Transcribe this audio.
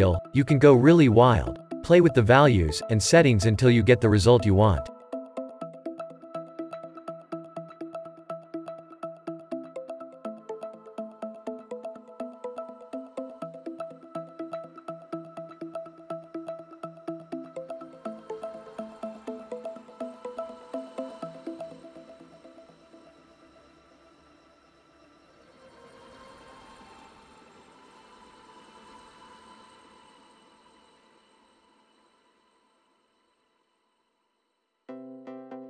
You can go really wild. Play with the values and settings until you get the result you want.